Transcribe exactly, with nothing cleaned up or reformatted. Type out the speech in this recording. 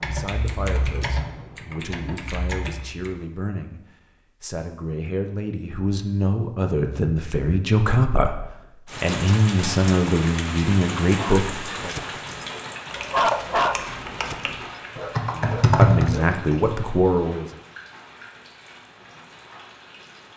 Beside the fireplace, in which a wood fire was cheerily burning, sat a grey haired lady who was no other than the Fairy Jocapa, and in the centre of the room, reading a great book. I don't know exactly what the quarrel was.